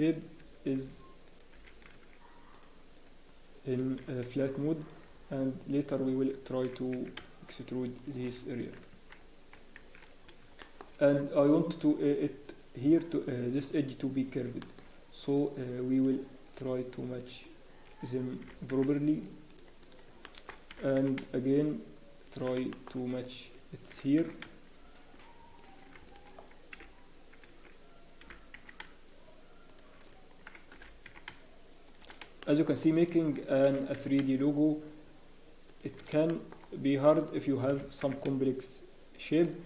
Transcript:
save is in flat mode, and later we will try to extrude this area. And I want to it here to this edge to be curved, so we will try to match them properly, and again try to match it here. As you can see, making a 3D logo, it can be hard if you have some complex shape.